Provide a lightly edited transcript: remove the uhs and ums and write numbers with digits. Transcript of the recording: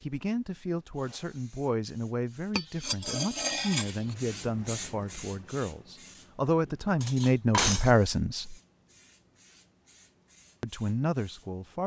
he began to feel toward certain boys in a way very different and much keener than he had done thus far toward girls, although at the time he made no comparisons. To another school far